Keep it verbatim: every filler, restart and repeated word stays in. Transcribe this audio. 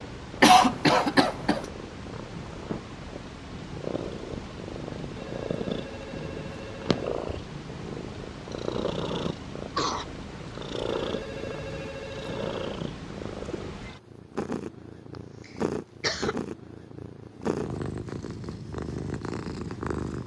(no speech)